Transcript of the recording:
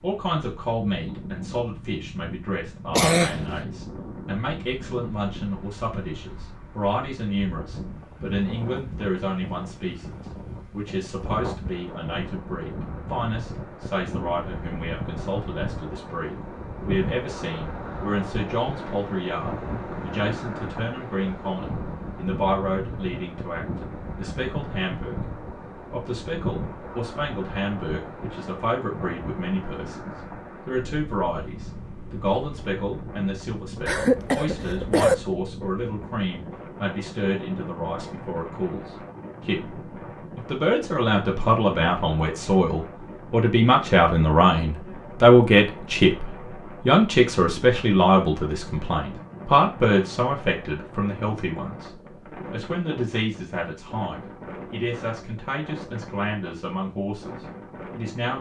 All kinds of cold meat and solid fish may be dressed after mayonnaise and make excellent luncheon or supper dishes. Varieties are numerous, but in England there is only one species, which is supposed to be a native breed. Finest, says the writer whom we have consulted as to this breed, we have ever seen were in Sir John's poultry yard, adjacent to Turnham Green Common, in the by-road leading to Acton. The Speckled Hamburg. Of the speckled or spangled Hamburg, which is a favourite breed with many persons, there are two varieties, the golden speckled and the silver speckled. Oysters, white sauce or a little cream may be stirred into the rice before it cools. Kip. If the birds are allowed to puddle about on wet soil, or to be much out in the rain, they will get chip. Young chicks are especially liable to this complaint, part birds so affected from the healthy ones, as when the disease is at its height, it is as contagious as glanders among horses. It is now